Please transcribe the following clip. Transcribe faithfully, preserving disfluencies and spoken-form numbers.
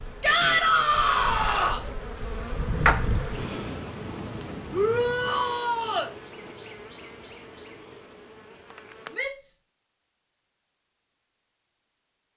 (no speech)